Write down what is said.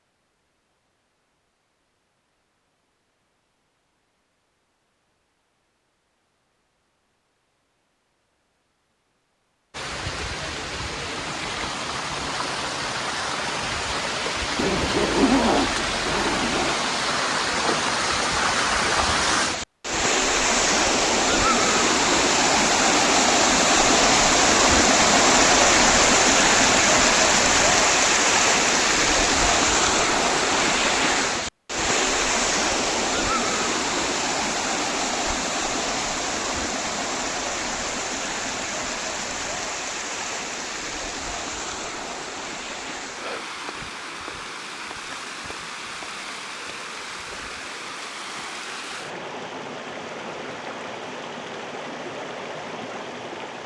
(no speech)